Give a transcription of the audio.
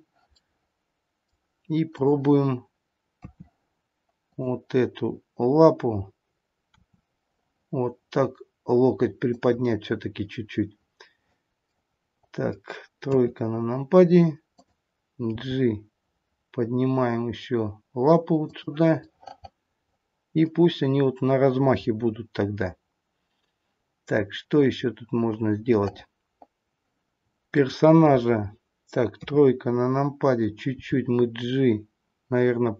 И пробуем вот эту лапу. Вот так локоть приподнять все-таки чуть-чуть. Так, тройка на нампаде. G. Поднимаем еще лапу вот сюда. И пусть они вот на размахе будут тогда. Так, что еще тут можно сделать? Персонажа. Так, тройка на нампаде. Чуть-чуть мы G, наверное,